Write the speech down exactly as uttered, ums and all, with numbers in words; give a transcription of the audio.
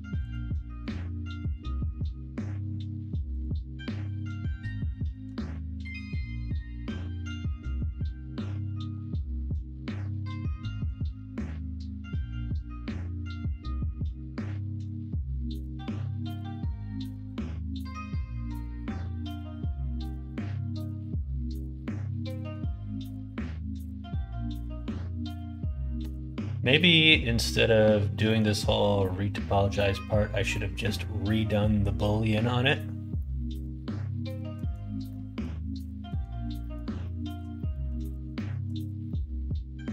Maybe instead of doing this whole retopologize part, I should have just redone the boolean on it.